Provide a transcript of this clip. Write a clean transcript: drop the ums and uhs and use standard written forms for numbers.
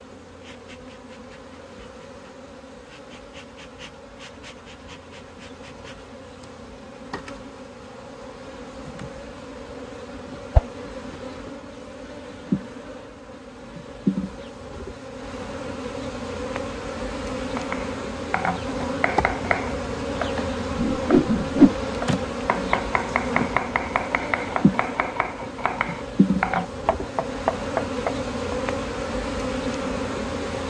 (no speech)